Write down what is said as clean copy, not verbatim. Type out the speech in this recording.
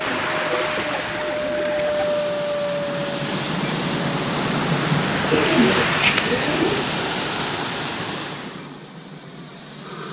(no speech)